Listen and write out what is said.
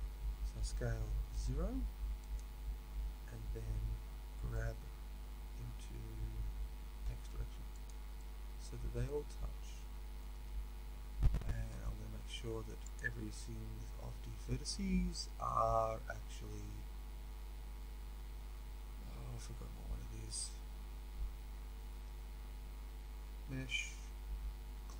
So scale 0, and then grab into X direction so that they all touch. And I'm going to make sure that every series of the vertices are actually, oh, I've forgotten what it is. Mesh,